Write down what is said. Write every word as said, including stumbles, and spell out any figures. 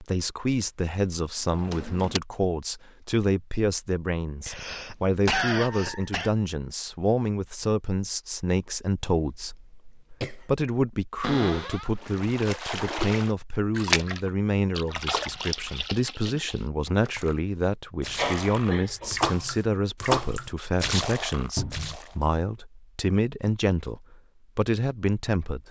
They squeezed the heads of some with knotted cords till they pierced their brains, while they threw others into dungeons swarming with serpents, snakes, and toads. But it would be cruel to put the reader to the pain of perusing the remainder of this description. The disposition was naturally that which physiognomists consider as proper to fair complexions, mild, timid, and gentle, but it had been tempered.